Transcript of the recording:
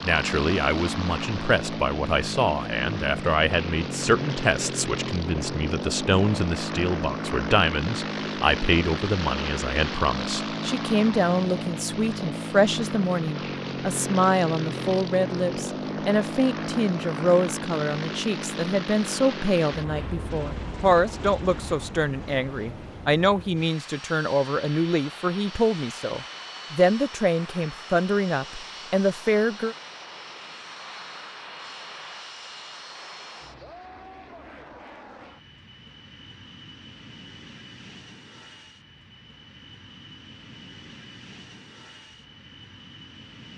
Naturally, I was much impressed by what I saw, and after I had made certain tests which convinced me that the stones in the steel box were diamonds, I paid over the money as I had promised. She came down looking sweet and fresh as the morning, a smile on the full red lips, and a faint tinge of rose color on the cheeks that had been so pale the night before. Horace, don't look so stern and angry. I know he means to turn over a new leaf, for he told me so. Then the train came thundering up, and the fair girl...